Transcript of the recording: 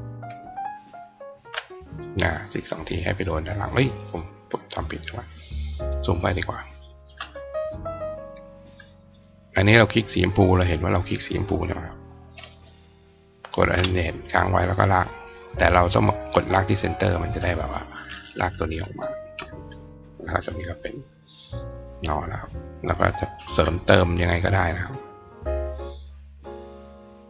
จิก2 ทีให้ไปโดนด้านหลังผมทำผิดใช่ไหมซูมไปดีกว่าอันนี้เราคลิกสีชมพูเราเห็นว่าเราคลิกสีชมพูนะครับกดอันเห็นค้างไว้แล้วก็ลากแต่เราต้องมากดลากที่เซนเตอร์มันจะได้แบบว่าลากตัวนี้ออกมาแล้วก็จะมีก็เป็นเงานะครับแล้วก็จะเสริมเติมยังไงก็ได้นะครับ